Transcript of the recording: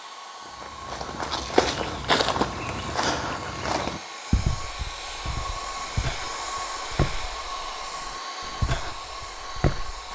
(no speech)